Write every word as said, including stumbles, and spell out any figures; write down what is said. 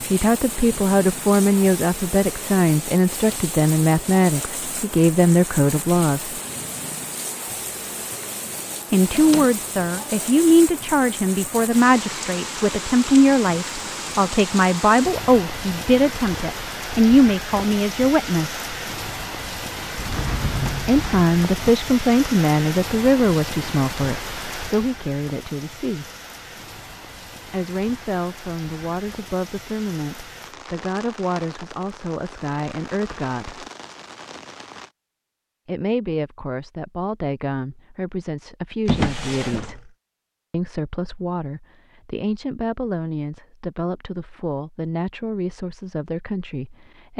He taught the people how to form and use alphabetic signs and instructed them in mathematics. He gave them their code of laws. In two words, sir, if you mean to charge him before the magistrates with attempting your life, I'll take my Bible oath he did attempt it, and you may call me as your witness. In time, the fish complained to Manna that the river was too small for it, so he carried it to the sea. As rain fell from the waters above the firmament, the god of waters was also a sky and earth god. It may be, of course, that Baal Dagon represents a fusion of deities. Being surplus water, the ancient Babylonians developed to the full the natural resources of their country,